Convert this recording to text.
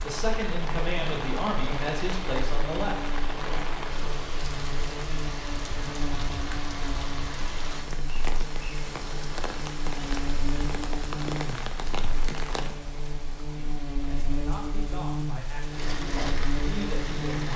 The second in command of the Army has his place on the left. And cannot be docked by accident. Please explain.